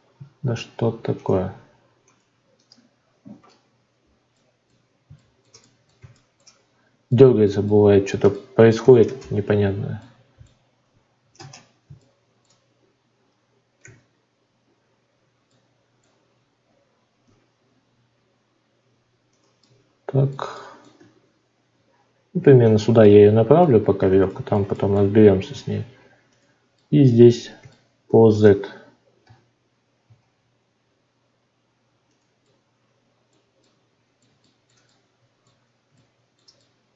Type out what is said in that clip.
Да что такое? Дергается, бывает, что-то происходит непонятное. Так. Ну, примерно сюда я ее направлю, пока веревка, там потом разберемся с ней. И здесь по Z.